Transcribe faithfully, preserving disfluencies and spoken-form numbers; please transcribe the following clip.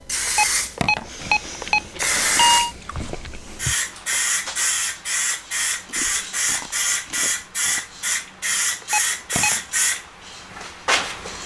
(no speech)